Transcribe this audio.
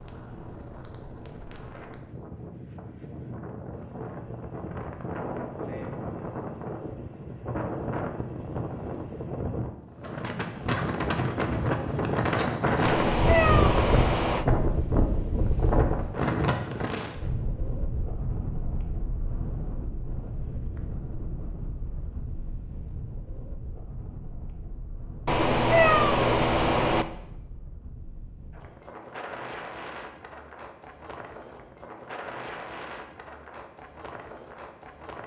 (no speech)